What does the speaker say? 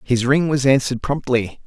His ring was answered promptly.